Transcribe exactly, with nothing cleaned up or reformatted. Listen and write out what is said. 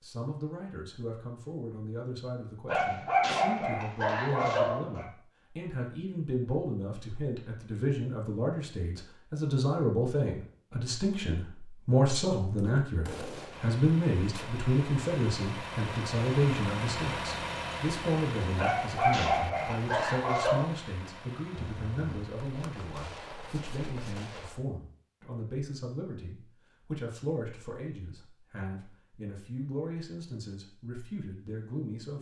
Some of the writers who have come forward on the other side of the question seem to have been aware of the dilemma, and have even been bold enough to hint at the division of the larger states as a desirable thing. A distinction, more subtle than accurate, has been raised between a confederacy and a consolidation of the states. This form of government is a convention by which several smaller states agree to become members of a larger one, which they intend to form, on the basis of liberty, which have flourished for ages, have, in a few glorious instances, refuted their gloomy so